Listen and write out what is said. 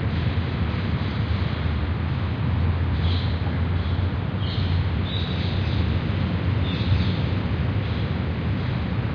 (no speech)